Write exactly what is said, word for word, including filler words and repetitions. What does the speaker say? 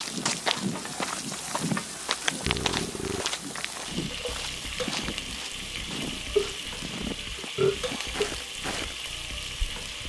(no speech)